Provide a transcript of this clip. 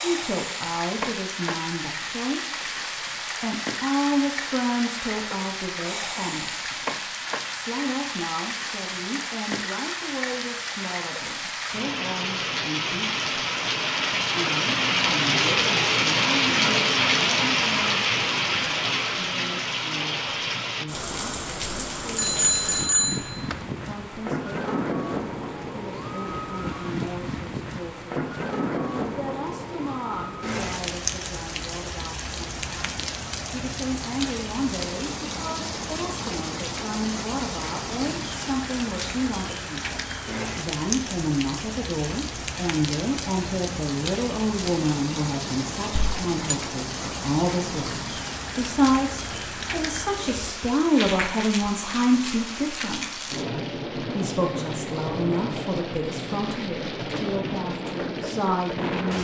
He told out to this man Buckthorn, and all his friends told out to their comrades. "Slide off now," said he, and drive away the smaller boy. Go on and eat. And when the little smiling boy went on, Pumpkins stayed behind. He was overcome with remorse for his cruelty. "Get us, Tomah!" he cried as the giant rolled about on top. He became angry one day because his destiny, the giant Waterbuck, ate something or eat on the people. Then came a knock at the door, and in entered the little old woman who had been such kind hostess for all this while. Besides, there was such a style about having one's hind feet different. He spoke just loud enough for the biggest frog to hear. "To look after," sighed the